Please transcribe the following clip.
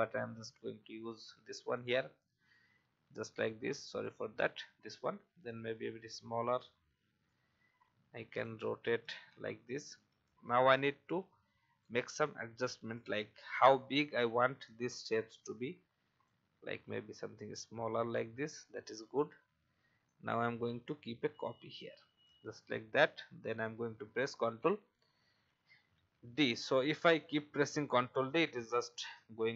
but I'm just going to use this one here, just like this. Sorry for that, this one. Then maybe a bit smaller. I can rotate like this. Now I need to make some adjustment, like how big I want these shapes to be, like maybe something smaller like this. That is good. Now I'm going to keep a copy here, just like that. Then I'm going to press Ctrl D. So if I keep pressing Ctrl D, it is just going